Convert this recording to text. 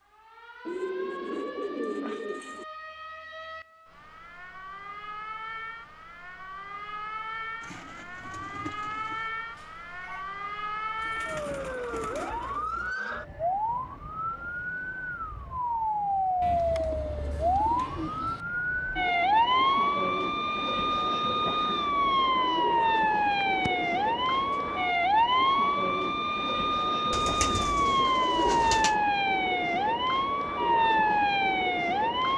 (no speech)